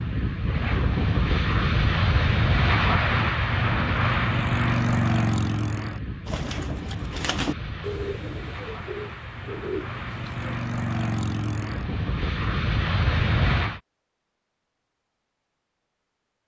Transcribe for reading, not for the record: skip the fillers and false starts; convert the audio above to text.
(no speech)